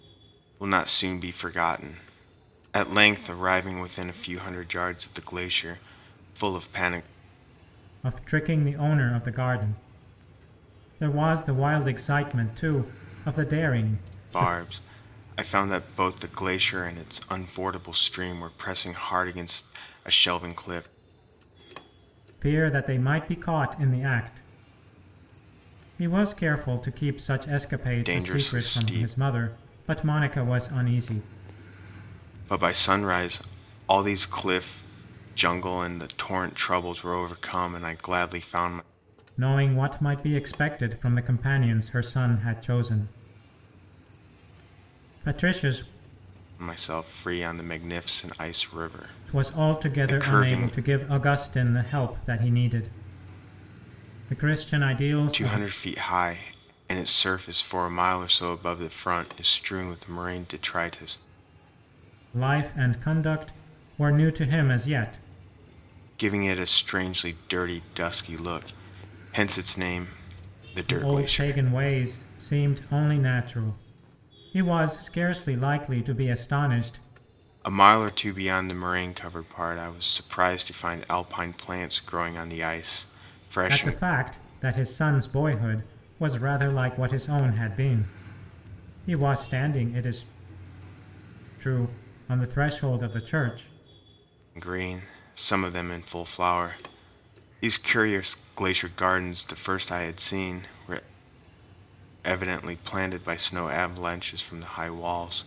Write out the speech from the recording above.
will not soon be forgotten. At length arriving within a few hundred yards of the glacier, full of panic of tricking the owner of the garden. There was the wild excitement, too, of the daring. Barbs, I found that both the glacier and its unfordable stream were pressing hard against a shelving cliff. Fear that they might be caught in the act. He was careful to keep such escapades a secret from his mother, but Monica was uneasy. But by sunrise, all these cliff, jungle, and the torrent troubles were overcome, and I gladly found knowing what might be expected from the companions her son had chosen. Patricius myself free on the magnificent ice river. Was altogether unable to give Augustine the help that he needed. The Christian ideals 200 feet high, and its surface for a mile or so above the front is strewn with moraine detritus. Life and conduct were new to him as yet, giving it a strangely dirty, dusky look, hence its name, the Dirt Glacier. Old pagan ways seemed only natural. He was scarcely likely to be astonished. A mile or two beyond the moraine-covered part, I was surprised to find alpine plants growing on the ice, fresh. At the fact that his son's boyhood was rather like what his own had been. He was standing, it is true, on the threshold of the church. Green, some of them in full flower. These curious glacier gardens, the first I had seen, were evidently planted by snow avalanches from the high walls.